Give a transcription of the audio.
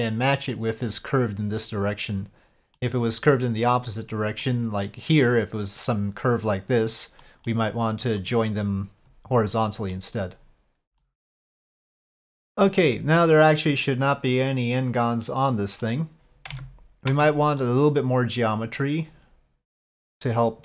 and match it with is curved in this direction. If it was curved in the opposite direction, like here, if it was some curve like this, we might want to join them horizontally instead. Okay, now there actually should not be any n-gons on this thing. We might want a little bit more geometry to help